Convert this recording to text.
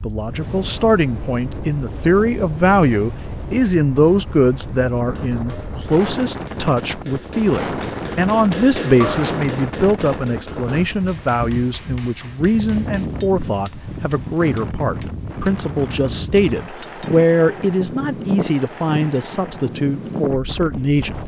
The logical starting point in the theory of value is in those goods that are in closest touch with feeling, and on this basis may be built up an explanation of values in which reason and forethought have a greater part. Principle just stated, where it is not easy to find a substitute for certain agents.